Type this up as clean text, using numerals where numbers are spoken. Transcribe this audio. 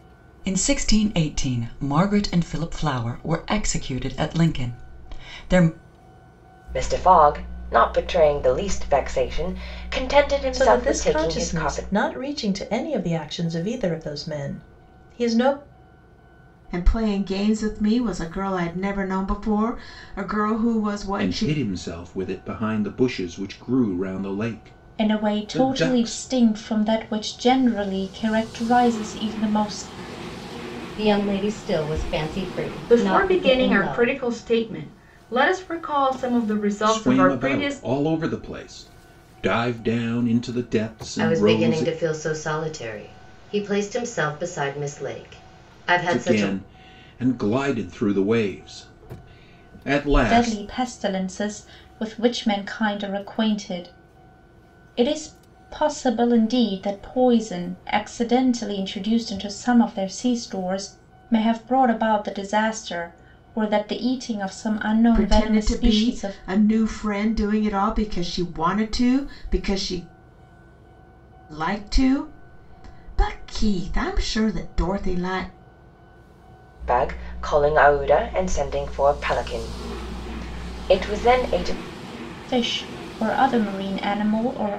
In 1618 Margaret and Philip Flower were executed at Lincoln. Mr. Fogg, not betraying the least vexation, contented himself with taking his carpet, not reaching to any of the actions of either of those men. He is no... And playing games with me was a girl I had never known before, a girl who was what and she... hid himself with it behind the bushes which grew round the lake. In a way totally distinct from that which generally characterizes even the most... The young lady still was fancy-free. Before beginning our critical statement, let us recall some of the results of our previous... all over the place. Dive down into the depths and I was beginning to feel so solitary. He placed himself beside Miss Lake. I've had such a... and glided through the waves. At last... deadly pestilences with which mankind are acquainted. It is possible indeed that poison, accidentally introduced into some of their sea stores, may have brought about the disaster, or that the eating of some unknown venomous species of... a new friend doing it all because she wanted to, because she liked to. But Keith, I'm sure that Dorothy liked... Bag, calling Aouda and sending for a pelican. It was then ate... fish, or other marine animal, or